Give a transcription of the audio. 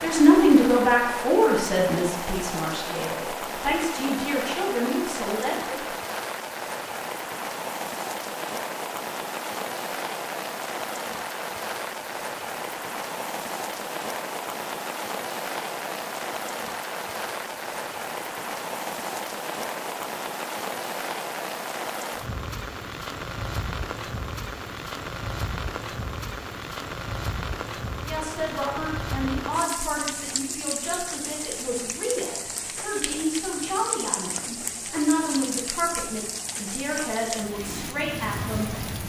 There's nothing to go back for, said Miss Peasemarsh gaily. Thanks to you dear children, you've sold everything. Said Robert, and the odd part is that you feel just as if it was real. You're being so jolly, I mean. And not only the carpet missed the dear head and looked straight at them,